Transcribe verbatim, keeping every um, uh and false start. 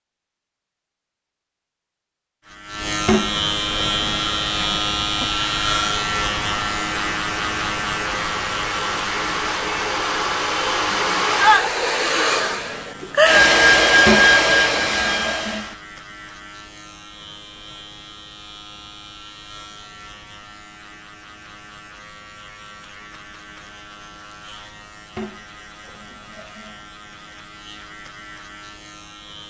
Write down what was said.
(no speech)